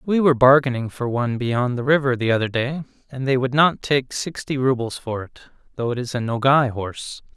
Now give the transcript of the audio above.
We were bargaining for one beyond the river the other day, and they would not take 60 rubles for it, though it is a Nogai horse.